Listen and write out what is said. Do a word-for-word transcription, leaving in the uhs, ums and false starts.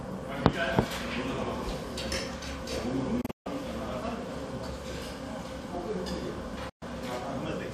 (no speech)